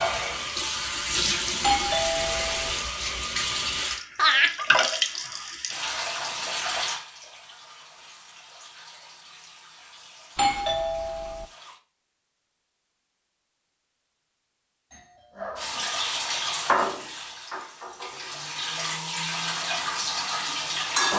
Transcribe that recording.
(no speech)